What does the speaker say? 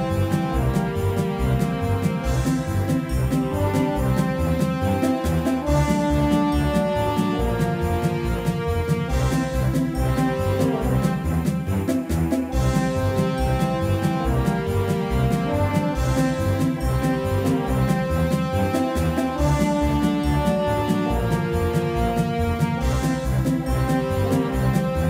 (no speech)